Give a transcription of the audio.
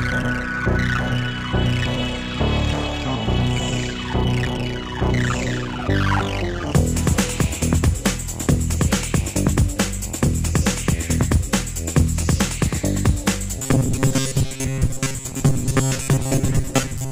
(no speech)